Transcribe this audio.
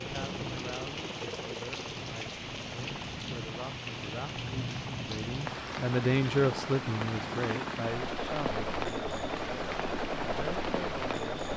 Passing around the river ice floe, where the rock keeps vibrating, and the danger of slipping was great. I shouted, "Wait, wait, wait." A very cold air